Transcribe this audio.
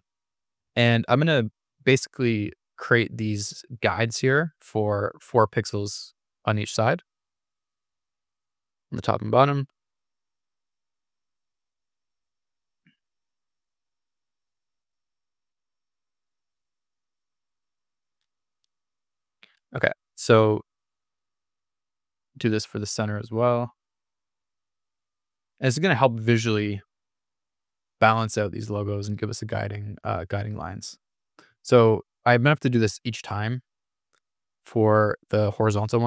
And I'm going to basically create these guides here for 4 pixels on each side, on the top and bottom. Okay, so do this for the center as well. And it's going to help visually balance out these logos and give us a guiding lines. So I'm going to have to do this each time for the horizontal one.